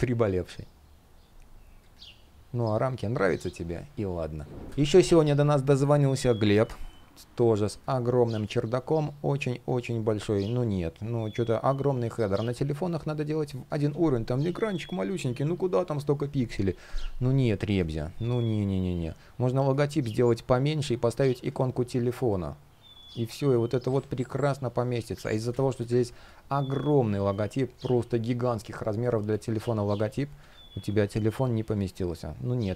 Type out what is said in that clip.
приболевший. Ну, а рамки нравятся тебе, и ладно. Еще сегодня до нас дозвонился Глеб. Тоже с огромным чердаком, очень-очень большой. Ну нет, ну что-то огромный хедер. На телефонах надо делать один уровень, там экранчик малюсенький, ну куда там столько пикселей? Ну нет, ребзя, ну не-не-не-не. Можно логотип сделать поменьше и поставить иконку телефона. И все, и вот это вот прекрасно поместится. А из-за того, что здесь огромный логотип, просто гигантских размеров для телефона логотип, у тебя телефон не поместился. Ну нет.